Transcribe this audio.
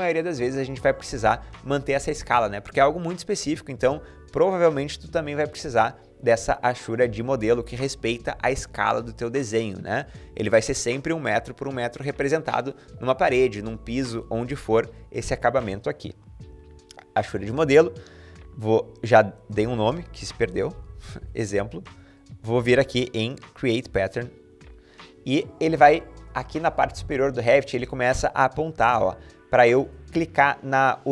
Na maioria das vezes a gente vai precisar manter essa escala, né? Porque é algo muito específico, então provavelmente tu também vai precisar dessa achura de modelo que respeita a escala do teu desenho, né? Ele vai ser sempre 1 metro por 1 metro representado numa parede, num piso, onde for esse acabamento aqui. Achura de modelo, já dei um nome que se perdeu, exemplo, vou vir aqui em Create Pattern e ele vai, aqui na parte superior do Revit, ele começa a apontar, ó, para eu clicar na